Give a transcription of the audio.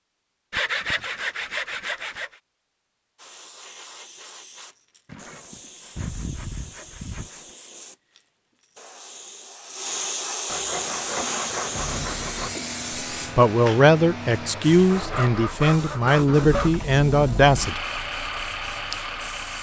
but will rather excuse and defend my liberty and audacity.